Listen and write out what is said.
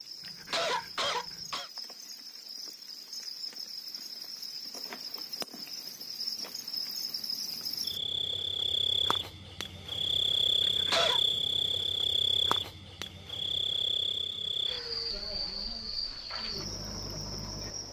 (no speech)